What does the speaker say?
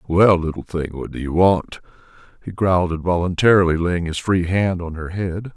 "Well, little thing, what do you want?" he growled involuntarily, laying his free hand on her head.